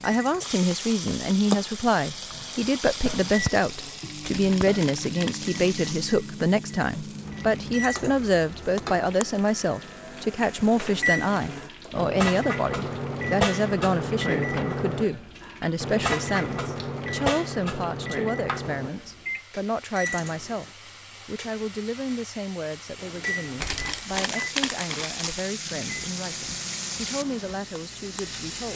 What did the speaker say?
I have asked him his reason, and he has replied, he did but pick the best out, to be in readiness against he baited his hook the next time. But he has been observed, both by others and myself, to catch more fish than I, or any other body, that has ever gone a-fishing with him, could do, and especially salmons. I shall also impart 2 other experiments, but not tried by myself, which I will deliver in the same words that they were given me, by an excellent angler and a very friend, in writing. He told me the latter was too good to be told,